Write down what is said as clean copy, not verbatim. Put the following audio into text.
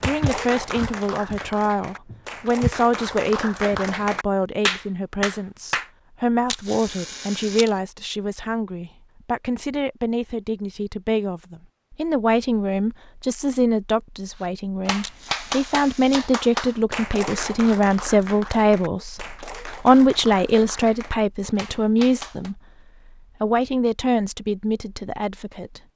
During the first interval of her trial, when the soldiers were eating bread and hard-boiled eggs in her presence, her mouth watered and she realized she was hungry, but considered it beneath her dignity to beg of them. In the waiting room, just as in a doctor's waiting room, he found many dejected-looking people sitting around several tables, on which lay illustrated papers meant to amuse them, awaiting their turns to be admitted to the advocate.